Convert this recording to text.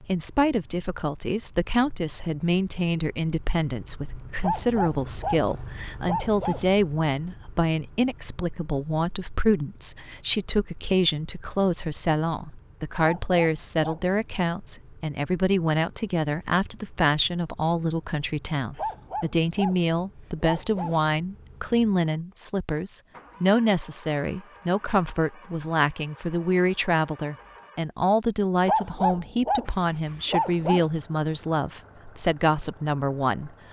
In spite of difficulties, the Countess had maintained her independence with considerable skill until the day when, by an inexplicable want of prudence, she took occasion to close her salon. The card players settled their accounts, and everybody went out together after the fashion of all little country towns. A dainty meal, the best of wine, clean linen, slippers, no necessary, no comfort was lacking for the weary traveler, and all the delights of home heaped upon him should reveal his mother's love, said gossip number 1.